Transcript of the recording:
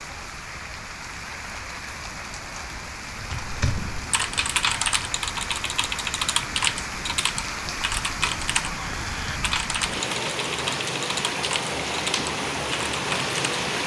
(no speech)